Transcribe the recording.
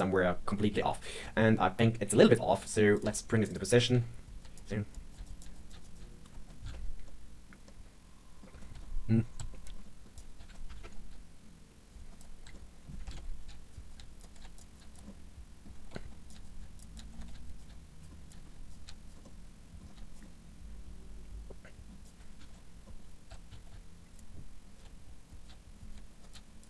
somewhere completely off. And I think it's a little bit off, so let's bring this into position. So,